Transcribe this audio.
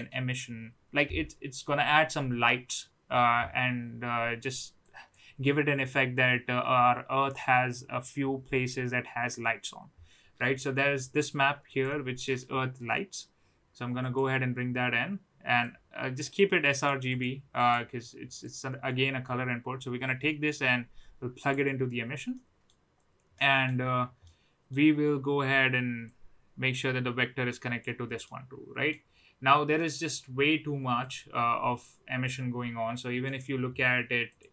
emission. Like it's gonna add some light and just give it an effect that our Earth has a few places that has lights on, right? So there's this map here, which is Earth lights. So I'm gonna go ahead and bring that in and just keep it sRGB because it's again a color input. So we're gonna take this and we'll plug it into the emission, and we will go ahead and make sure that the vector is connected to this one too, right? Now there is just way too much of emission going on. So even if you look at it